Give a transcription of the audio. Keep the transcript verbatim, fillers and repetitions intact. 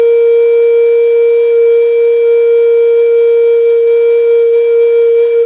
(no speech)